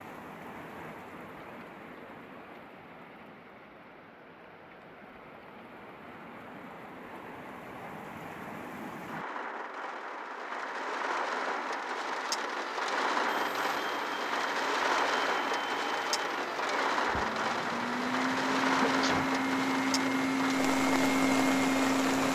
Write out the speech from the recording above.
(no speech)